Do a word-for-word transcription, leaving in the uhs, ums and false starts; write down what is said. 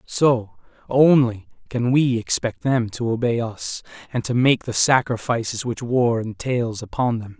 So, only can we expect them to obey us, and to make the sacrifices which war entails upon them.